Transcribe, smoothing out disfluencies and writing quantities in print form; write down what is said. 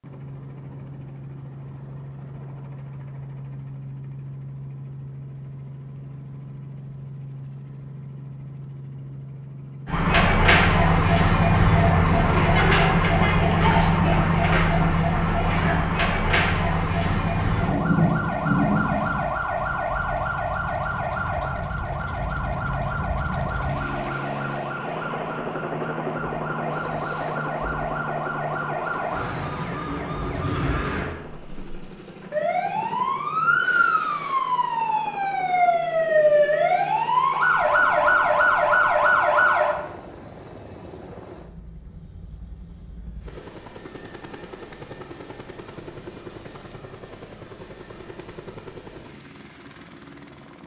(no speech)